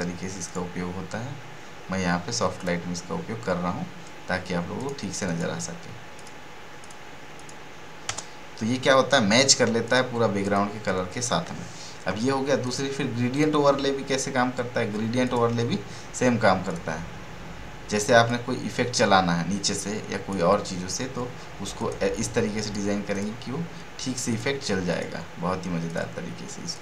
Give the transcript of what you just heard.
तरीके से इसका उपयोग होता है। मैं यहाँ पे सॉफ्ट लाइट में इसका उपयोग कर रहा हूँ ताकि आप लोगों को ठीक से नज़र आ सके। तो ये क्या होता है, मैच कर लेता है पूरा बैकग्राउंड के कलर के साथ में। अब ये हो गया। दूसरी फिर ग्रेडियंट ओवरले भी कैसे काम करता है, ग्रेडियंट ओवरले भी सेम काम करता है। जैसे आपने कोई इफ़ेक्ट चलाना है नीचे से या कोई और चीज़ों से, तो उसको इस तरीके से डिज़ाइन करेंगे कि वो ठीक से इफ़ेक्ट चल जाएगा, बहुत ही मज़ेदार तरीके से।